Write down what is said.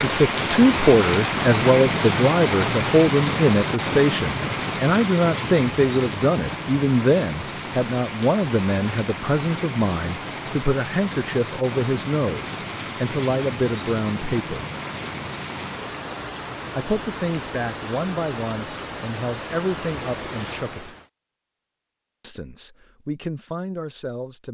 It took 2 porters as well as the driver to hold him in at the station, and I do not think they would have done it even then had not one of the men had the presence of mind to put a handkerchief over his nose and to light a bit of brown paper. I put the things back one by one and held everything up and shook it. For instance, we confined ourselves to